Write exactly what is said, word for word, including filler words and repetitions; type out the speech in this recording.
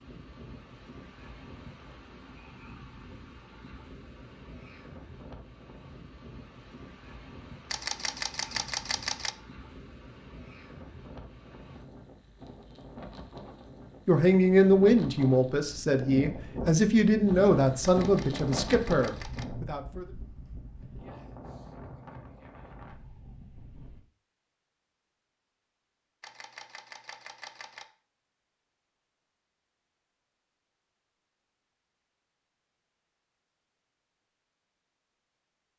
"You're hanging in the wind, Eumolpus," said he, "as if you didn't know that son of a bitch of a skipper." Without further